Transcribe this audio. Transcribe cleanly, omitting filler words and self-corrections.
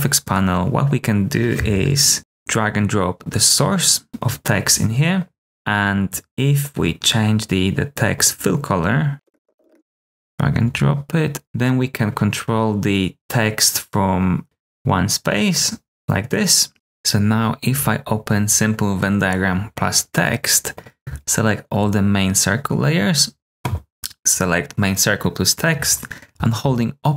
graphics panel, what we can do is drag and drop the source of text in here. And if we change the text fill color, drag and drop it, then we can control the text from one space like this. So now if I open simple Venn diagram plus text, select all the main circle layers, select main circle plus text, and holding